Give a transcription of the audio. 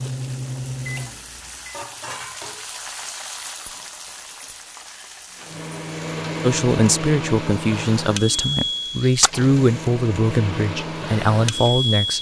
Social and spiritual confusions of this time raced through and over the broken bridge, and Alan followed next.